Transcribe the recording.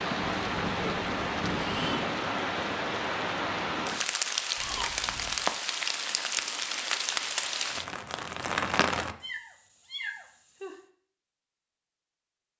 (no speech)